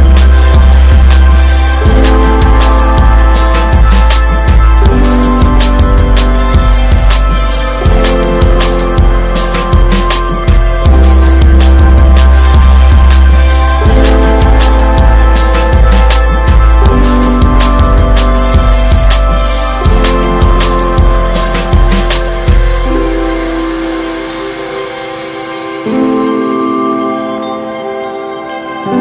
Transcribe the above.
(no speech)